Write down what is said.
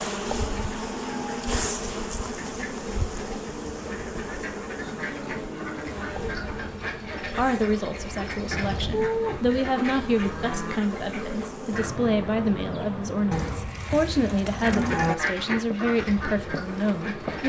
are the results of sexual selection, though we have not here the best kind of evidence, the display by the male of his ornaments. Fortunately the habits of crustaceans are very imperfectly known.